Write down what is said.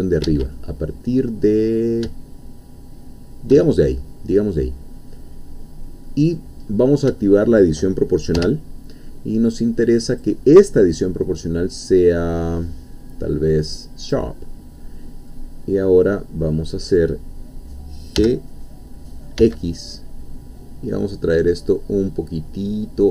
de arriba, a partir de, digamos de ahí. Y vamos a activar la adición proporcional. Y nos interesa que esta adición proporcional sea tal vez sharp. Y ahora vamos a hacer X. Y vamos a traer esto un poquitito